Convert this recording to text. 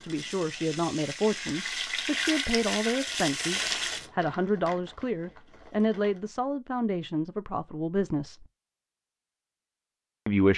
to be sure she had not made a fortune, but she had paid all their expenses, had $100 clear, and had laid the solid foundations of a profitable business. You wish